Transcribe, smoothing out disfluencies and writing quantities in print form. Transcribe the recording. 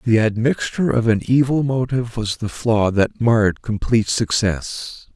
The admixture of an evil motive was the flaw that marred complete success.